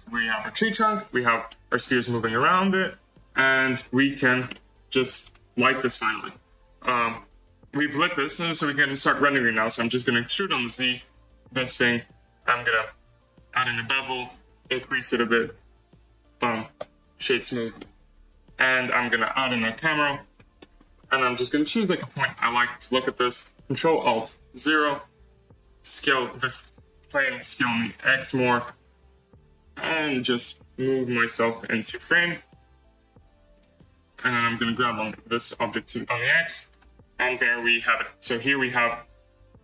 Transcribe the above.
We have a tree trunk, we have our spheres moving around it, and we can just light this finally. We've lit this, so we can start rendering now. So I'm just going to extrude on the Z, this thing. I'm going to add in a bevel, increase it a bit, shade smooth. And I'm going to add in a camera, and I'm just going to choose like a point I like to look at this. Control-Alt-0, scale this plane, scale me X more, and just move myself into frame. And then I'm going to grab on this object on the X, and there we have it. So here we have